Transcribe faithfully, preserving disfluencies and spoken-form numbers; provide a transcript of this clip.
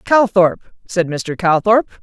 "Calthorpe," said Mister Calthorpe.